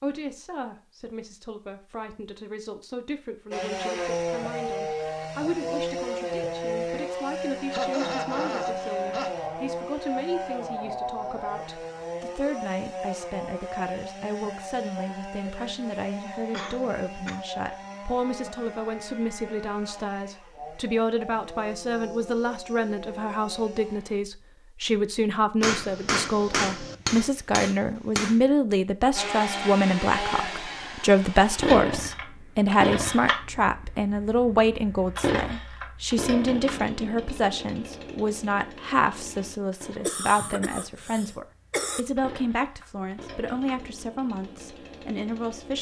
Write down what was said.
"Oh dear sir," said Mrs. Tulliver, frightened at a result so different from the one she had fixed her mind on. "I wouldn't wish to contradict you, but it's like enough he's changed his mind, Mrs. Sylvia. He's forgotten many things he used to talk about." The third night I spent at the Cutters, I woke suddenly with the impression that I had heard a door open and shut. Poor Mrs. Tulliver went submissively downstairs. To be ordered about by a servant was the last remnant of her household dignities. She would soon have no servant to scold her. Mrs. Gardner was admittedly the best-dressed woman in Blackhawk, drove the best horse, and had a smart trap and a little white and gold sleigh. She seemed indifferent to her possessions, was not half so solicitous about them as her friends were. Isabel came back to Florence, but only after several months, an interval sufficient